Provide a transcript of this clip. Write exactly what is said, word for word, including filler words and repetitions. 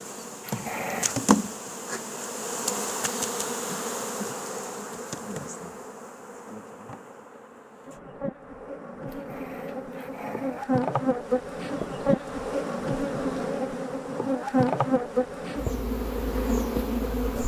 (no speech)